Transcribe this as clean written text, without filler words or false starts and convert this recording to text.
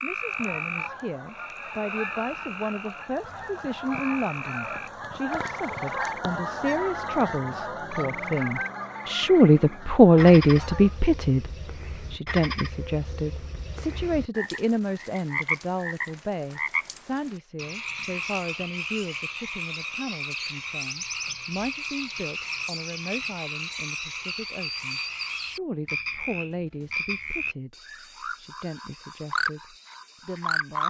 Mrs. Norman is here by the advice of one of the first physicians in London. She has suffered under serious troubles, poor thing." "Surely the poor lady is to be pitied," she gently suggested. Situated at the innermost end of a dull little bay, Sandyseal, so far as any view of the shipping in the Channel was concerned, might have been built on a remote island in the Pacific Ocean. "Surely the poor lady is to be pitied," she gently suggested. "The number